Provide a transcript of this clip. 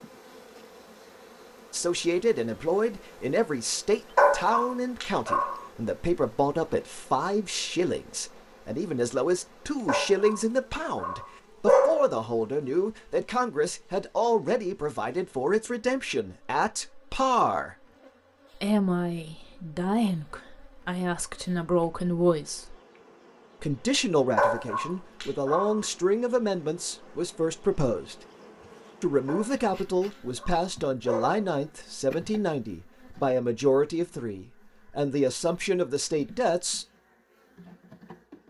Associated and employed in every state, town, and county, and the paper bought up at 5 shillings, and even as low as 2 shillings in the pound, before the holder knew that Congress had already provided for its redemption at par. "Am I dying?" I asked in a broken voice. Conditional ratification, with a long string of amendments, was first proposed. To remove the capital was passed on July 9th, 1790, by a majority of 3, and the assumption of the state debts